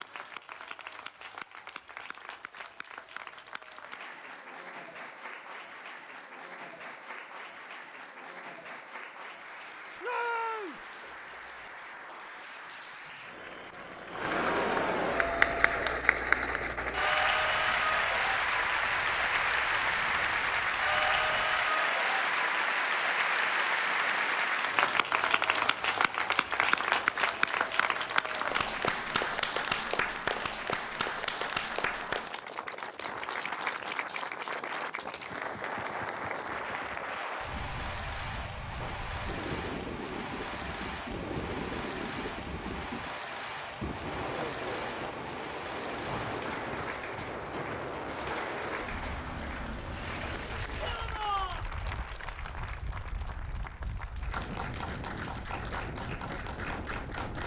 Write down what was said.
(no speech)